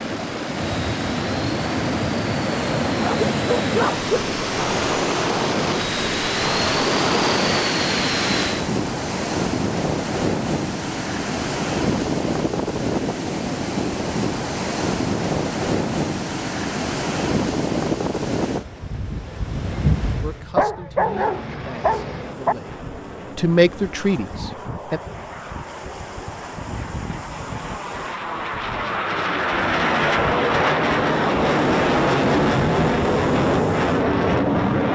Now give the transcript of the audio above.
Were accustomed to meet on the banks of the lake, to make their treaties, and